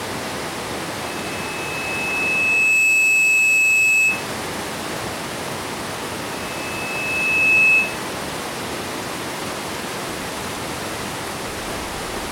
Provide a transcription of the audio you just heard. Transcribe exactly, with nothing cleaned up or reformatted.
(no speech)